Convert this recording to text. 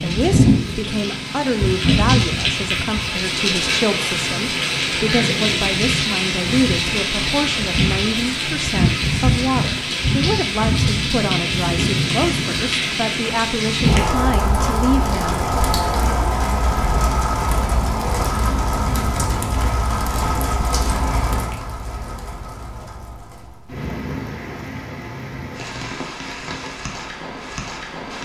The WISP became utterly valueless as a comforter to his chilled system because it was by this time diluted to a proportion of 90% of water. He would have liked to put on a dry suit of clothes first, but the apparition declined to leave him.